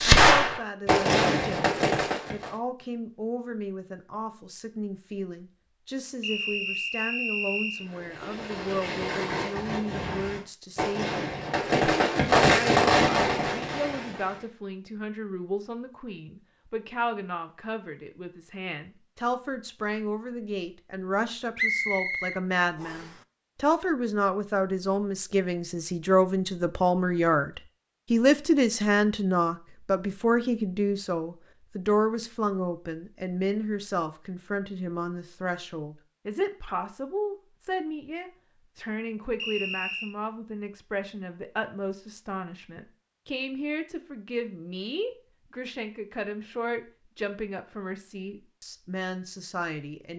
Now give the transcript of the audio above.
so fat that I was jumping. It all came over me with an awful, sickening feeling, just as if we were standing alone somewhere out of the world where there was no need of words to save me. Mitya was about to fling 200 rubles on the queen, but Kalganov covered it with his hand. Telford sprang over the gate and rushed up the slope like a madman. Telford was not without his own misgivings as he drove into the Palmer yard. He lifted his hand to knock, but before he could do so, the door was flung open, and Min herself confronted him on the threshold. "Is it possible?" said Mitya, turning quickly to Maximov with an expression of the utmost astonishment. "Came here to forgive me?" Grushenka cut him short, jumping up from her seat. "Man's society, and